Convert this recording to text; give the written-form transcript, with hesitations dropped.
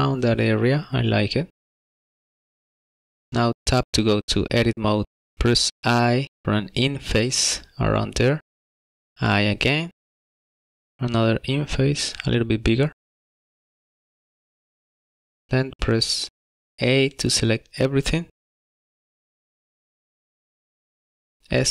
around that area. I like it. Now tap to go to edit mode. Press I for an in face around there. I again. Another in face, a little bit bigger. Then press A to select everything. S